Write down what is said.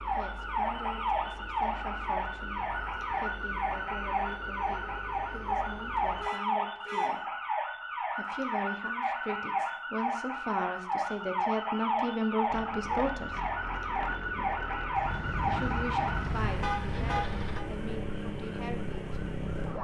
who had squandered a substantial fortune, had been regularly convicted. He was known to have slandered Fury. A few very harsh critics went so far as to say that he had not even brought up his daughters. I should wish to fight the heritage